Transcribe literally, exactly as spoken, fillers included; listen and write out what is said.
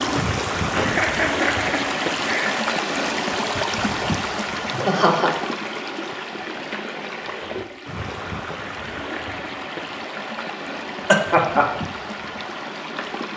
Haha.